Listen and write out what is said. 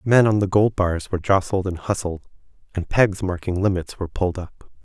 Men on the gold bars were jostled and hustled, and pegs marking limits were pulled up.